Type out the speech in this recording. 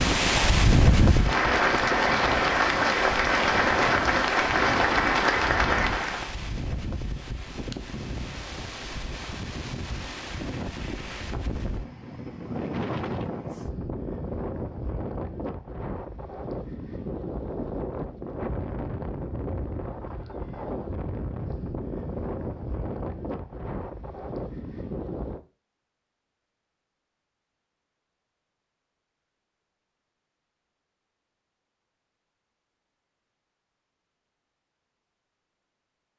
(no speech)